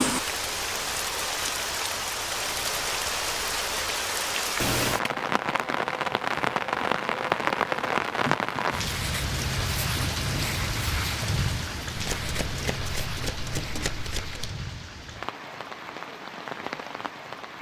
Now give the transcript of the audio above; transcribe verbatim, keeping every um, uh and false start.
(no speech)